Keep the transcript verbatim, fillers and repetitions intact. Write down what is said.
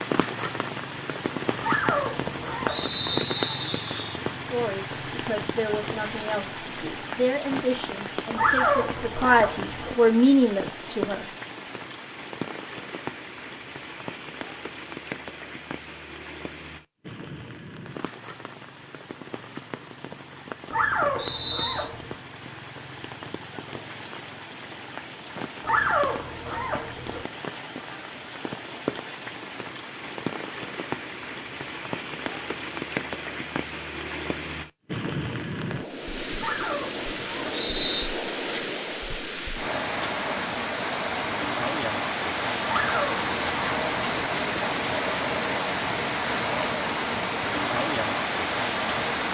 stories because there was nothing else to do. Their ambitions and sacred proprieties were meaningless to her.